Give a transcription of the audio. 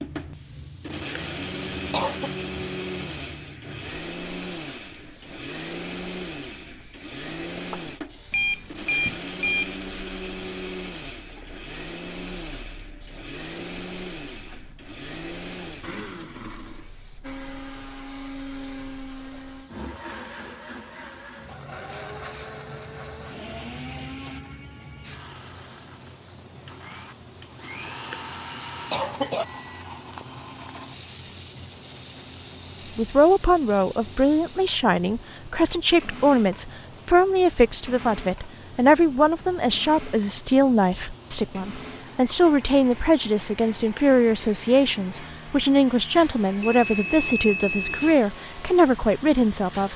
With row upon row of brilliantly shining, crescent-shaped ornaments firmly affixed to the front of it, and every one of them as sharp as a steel knife. And still retain the prejudice against inferior associations, which an English gentleman, whatever the vicissitudes of his career, can never quite rid himself of.